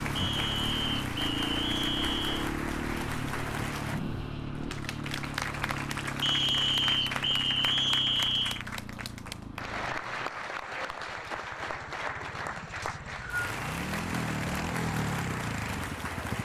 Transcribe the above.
(no speech)